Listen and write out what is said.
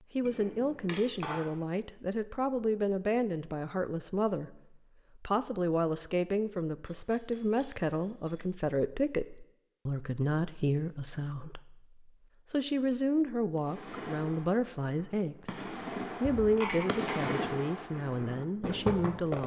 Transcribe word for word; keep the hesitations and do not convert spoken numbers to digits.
He was an ill-conditioned little mite that had probably been abandoned by a heartless mother, possibly while escaping from the prospective mess kettle of a Confederate picket. Miller could not hear a sound. So she resumed her walk round the butterfly's eggs, nibbling a bit of the cabbage leaf now and then as she moved along.